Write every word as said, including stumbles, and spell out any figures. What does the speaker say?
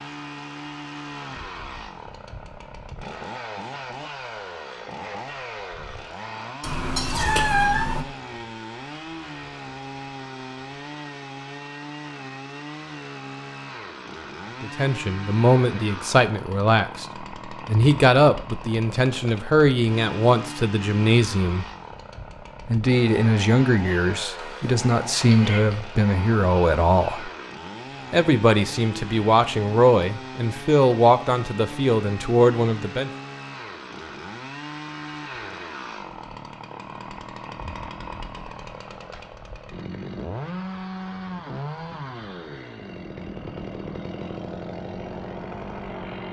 The tension the moment the excitement relaxed, and he got up with the intention of hurrying at once to the gymnasium. Indeed, in his younger years, he does not seem to have been a hero at all. Everybody seemed to be watching Roy, and Phil walked onto the field and toward one of the benches.